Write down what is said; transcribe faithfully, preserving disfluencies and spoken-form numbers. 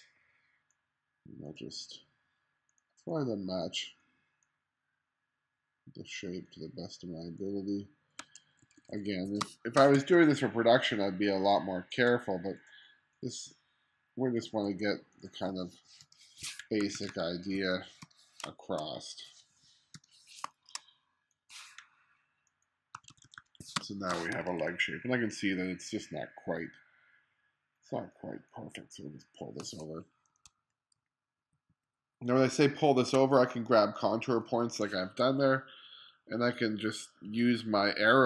And I'll just find a match the shape to the best of my ability. Again, if, if I was doing this for production, I'd be a lot more careful, but this we just want to get the kind of basic idea across. So now we have a leg shape, and I can see that it's just not quite, it's not quite perfect, so we'll just pull this over. Now when I say pull this over, I can grab contour points like I've done there, and I can just use my arrow